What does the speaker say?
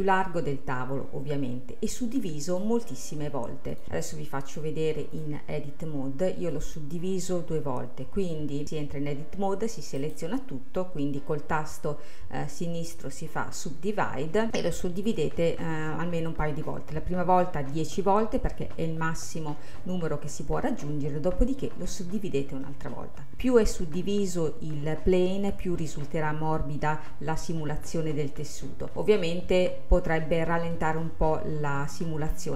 largo del tavolo ovviamente e suddiviso moltissime volte. Adesso vi faccio vedere in edit mode. Io l'ho suddiviso 2 volte, quindi si entra in edit mode, si seleziona tutto, quindi col tasto sinistro si fa subdivide e lo suddividete almeno un paio di volte. La prima volta 10 volte perché è il massimo numero che si può raggiungere, dopodiché lo suddividete un'altra volta. Più è suddiviso il plane, più risulterà morbida la simulazione del tessuto. Ovviamente potrebbe rallentare un po' la simulazione,